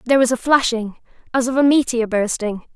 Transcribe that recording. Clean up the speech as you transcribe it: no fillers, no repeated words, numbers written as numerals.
There was a flashing, as of a meteor bursting.